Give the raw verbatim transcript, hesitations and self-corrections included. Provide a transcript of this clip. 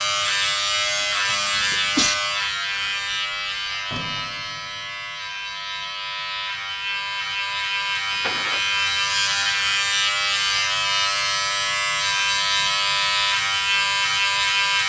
(no speech)